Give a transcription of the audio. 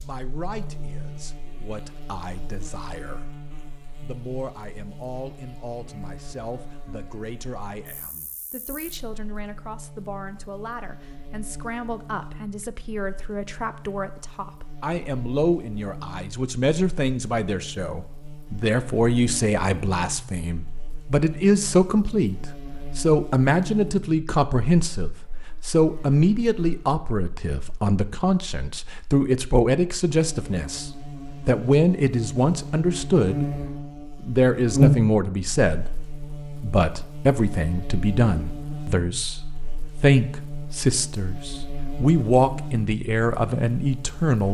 My right is what I desire. The more I am all in all to myself, the greater I am. The three children ran across the barn to a ladder and scrambled up and disappeared through a trap door at the top. I am low in your eyes, which measure things by their show. Therefore you say I blaspheme. But it is so complete, so imaginatively comprehensive, so immediately operative on the conscience through its poetic suggestiveness, that when it is once understood, there is nothing more to be said, but everything to be done. Others, think, sisters, we walk in the air of an eternal